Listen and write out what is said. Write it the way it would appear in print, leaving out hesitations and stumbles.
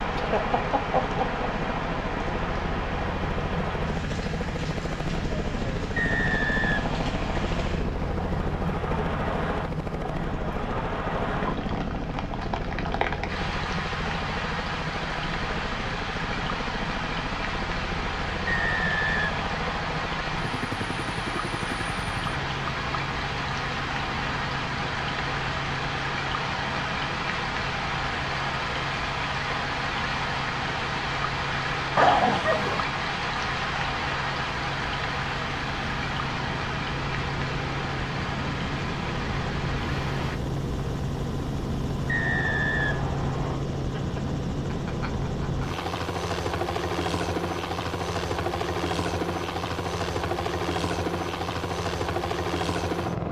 (no speech)